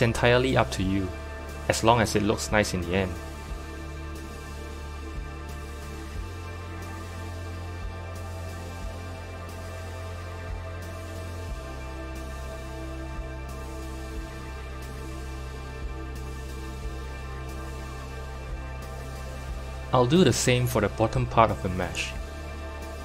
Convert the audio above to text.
It's entirely up to you, as long as it looks nice in the end. I'll do the same for the bottom part of the mesh.